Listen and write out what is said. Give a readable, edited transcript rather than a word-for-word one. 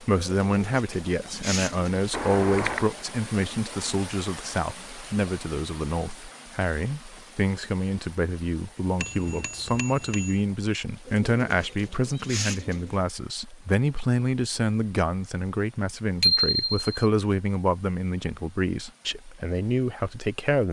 Most of them were inhabited yet, and their owners always brought information to the soldiers of the south, never to those of the north. Harry, things coming into better view the longer he looked somewhat of a union position, and Turner Ashby presently handed him the glasses. Then he plainly discerned the guns and a great mass of infantry, with the colours waving above them in the gentle breeze. And they knew how to take care of